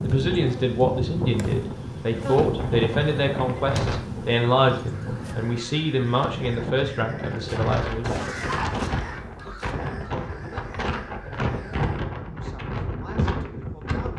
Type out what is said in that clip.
The Brazilians did what this Indian did. They fought, they defended their conquests, they enlarged them, and we see them marching in the first rank of the civilized world.